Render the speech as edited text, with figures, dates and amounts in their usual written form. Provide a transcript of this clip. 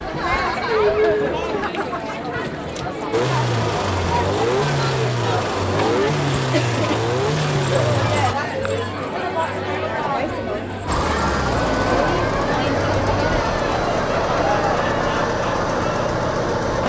(no speech)